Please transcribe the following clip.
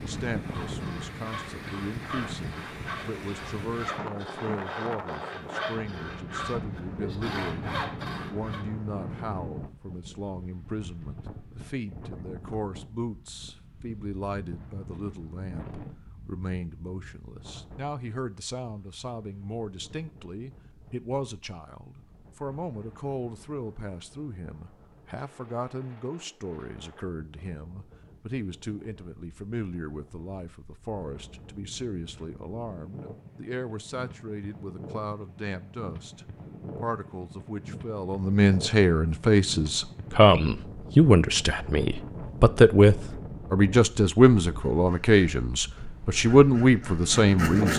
Stamkos was constantly increasing, but was traversed by a flow of water from a spring which had suddenly been liberated, one knew not how, from its long imprisonment. The feet in their coarse boots, feebly lighted by the little lamp, remained motionless. Now he heard the sound of sobbing more distinctly. It was a child. For a moment a cold thrill passed through him. Half-forgotten ghost stories occurred to him, but he was too intimately familiar with the life of the forest to be seriously alarmed. The air was saturated with a cloud of damp dust, particles of which fell on the men's hair and faces. Come, you understand me, but that with... Or be just as whimsical on occasions, but she wouldn't weep for the same reason.